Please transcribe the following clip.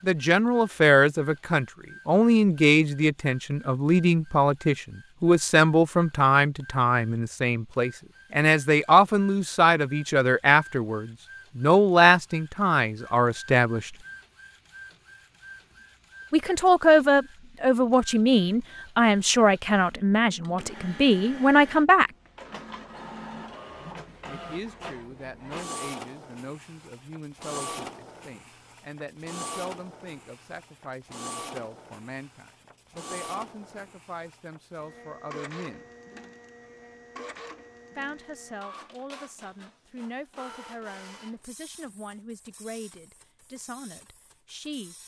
The general affairs of a country only engage the attention of leading politicians, who assemble from time to time in the same places, and as they often lose sight of each other afterwards, no lasting ties are established. We can talk over what you mean. I am sure I cannot imagine what it can be when I come back. It is true that in those ages the notions of human fellowship is faint, and that men seldom think of sacrificing themselves for mankind, but they often sacrifice themselves for other men. Found herself all of a sudden, through no fault of her own, in the position of one who is degraded, dishonored. She,